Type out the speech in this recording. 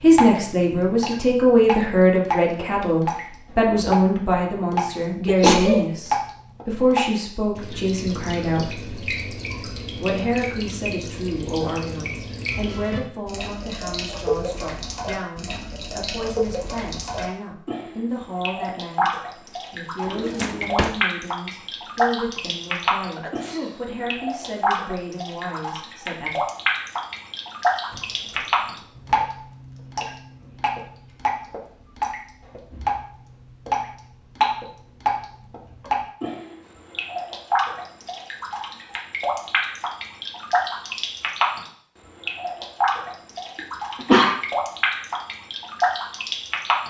His next labor was to take away the herd of red cattle that was owned by the monster Geryon. Before she spoke, Jason cried out, "What Heracles said is true, O Argonauts, and where the foam of the hammer's jaw struck down, a poisonous plant sprang up. In the hall that night, the heroes and the wonderful maidens who were with them were quiet. What Heracles said was brave and wise," said Emma.